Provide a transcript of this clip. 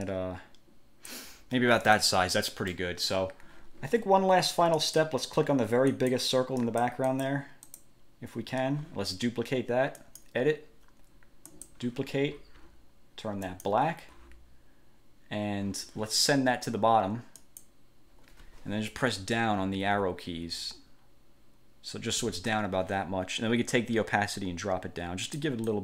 maybe about that size. That's pretty good. So I think one last final step. Let's click on the very biggest circle in the background there, if we can. Let's duplicate that. Edit, duplicate, turn that black, and let's send that to the bottom. And then just press down on the arrow keys. So just so it's down about that much. And then we can take the opacity and drop it down just to give it a little